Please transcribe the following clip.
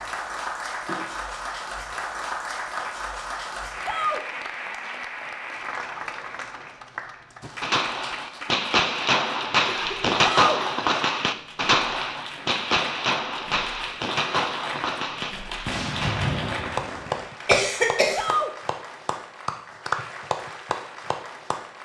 (no speech)